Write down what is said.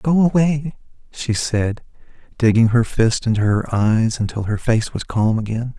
"Go away," she said, digging her fist into her eyes until her face was calm again.